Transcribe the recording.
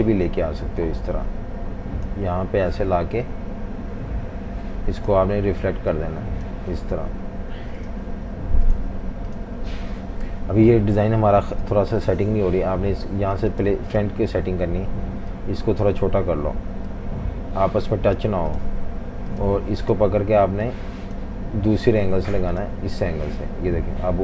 भी लेके आ सकते हो इस तरह, यहाँ पे ऐसे लाके इसको आपने रिफ्लेक्ट कर देना इस तरह। अभी ये डिज़ाइन हमारा थोड़ा सा सेटिंग नहीं हो रही, आपने यहाँ से पहले फ्रंट की सेटिंग करनी है, इसको थोड़ा छोटा कर लो, आपस में टच ना हो, और इसको पकड़ के आपने दूसरे एंगल से लगाना है, इस एंगल से। ये देखें आप